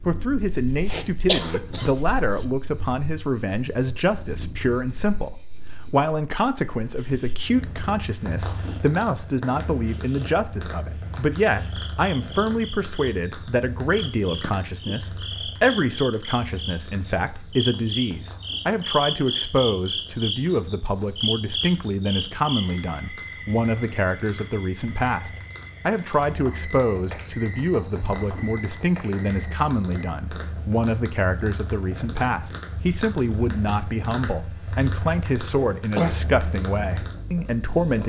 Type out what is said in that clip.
For through his innate stupidity, the latter looks upon his revenge as justice pure and simple, while in consequence of his acute consciousness, the mouse does not believe in the justice of it. But yet, I am firmly persuaded that a great deal of consciousness, every sort of consciousness in fact, is a disease. I have tried to expose to the view of the public more distinctly than is commonly done, one of the characters of the recent past. I have tried to expose to the view of the public more distinctly than is commonly done, one of the characters of the recent past. He simply would not be humble, and clanked his sword in a disgusting way, and tormented